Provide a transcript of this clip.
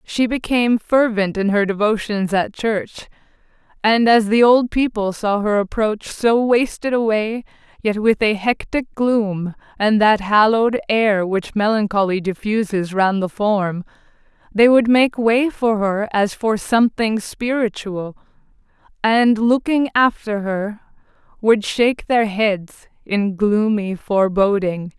She became fervent in her devotions at church, and as the old people saw her approach so wasted away, yet with a hectic gloom and that hallowed air which melancholy diffuses round the form, they would make way for her as for something spiritual, and looking after her, would shake their heads in gloomy foreboding.